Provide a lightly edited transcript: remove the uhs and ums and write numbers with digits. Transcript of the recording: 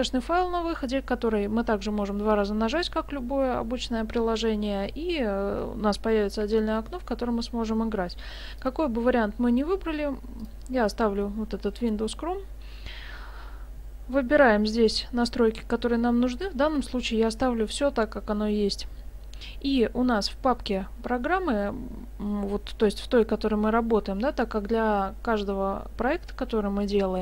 файл на выходе, который мы также можем 2 раза нажать, как любое обычное приложение, и у нас появится отдельное окно, в котором мы сможем играть. Какой бы вариант мы ни выбрали, я оставлю вот этот Windows Chrome. Выбираем здесь настройки, которые нам нужны. В данном случае я оставлю все так, как оно есть. И у нас в папке программы, вот, то есть в той, в которой мы работаем, да, так как для каждого проекта, который мы делаем,